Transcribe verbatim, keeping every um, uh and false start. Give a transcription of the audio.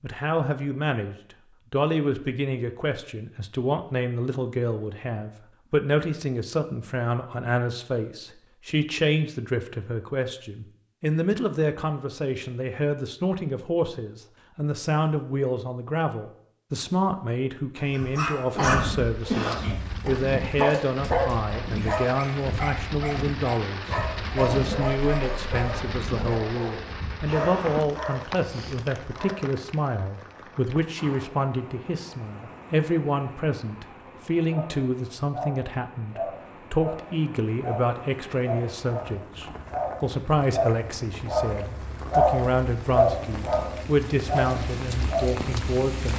But how have you managed?" Dolly was beginning a question as to what name the little girl would have, but noticing a sudden frown on Anna's face she changed the drift of her question. In the middle of their conversation they heard the snorting of horses and the sound of wheels on the gravel. The smart maid who came in to offer her services, with her hair done up high and a gown more fashionable than Dolly's, was as new and expensive as the whole room, and above all unpleasant was that particular smile with which she responded to his smile. Every one present, feeling too that something had happened, talked eagerly about extraneous subjects. "You'll surprise Alexei," she said, looking round at Vronsky, who had dismounted and was walking towards them